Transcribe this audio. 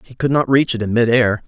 He could not reach it in midair.